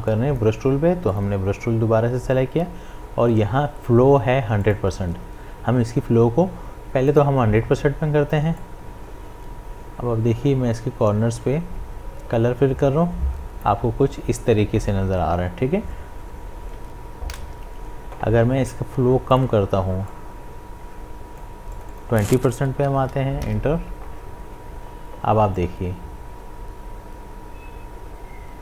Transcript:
कर रहे हैं ब्रश टूल पे, तो हमने ब्रश टूल दोबारा से सेलेक्ट किया और यहाँ फ़्लो है 100%। हम इसकी फ़्लो को पहले तो हम 100% में करते हैं। अब देखिए मैं इसके कॉर्नर्स पे कलर फिल कर रहा हूँ, आपको कुछ इस तरीके से नज़र आ रहा है, ठीक है। अगर मैं इसका फ़्लो कम करता हूँ 20% पे हम आते हैं, इंटर। अब आप देखिए